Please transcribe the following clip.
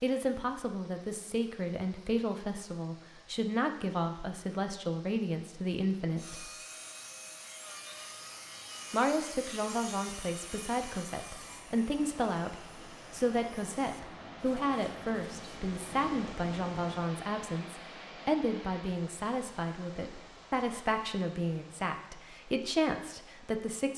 It is impossible that this sacred and fatal festival should not give off a celestial radiance to the infinite. Marius took Jean Valjean's place beside Cosette, and things fell out, so that Cosette, who had at first been saddened by Jean Valjean's absence, ended by being satisfied with it, satisfaction of being exact. It chanced that the 6